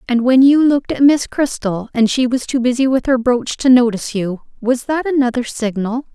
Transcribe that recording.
And when you looked at Miss Crystal and she was too busy with her brooch to notice you, was that another signal?